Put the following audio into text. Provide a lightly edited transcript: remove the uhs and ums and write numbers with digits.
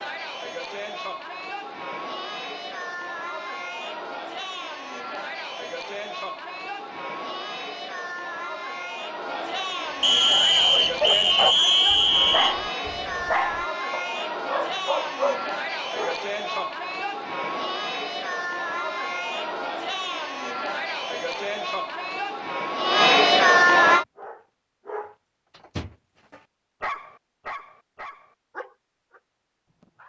(no speech)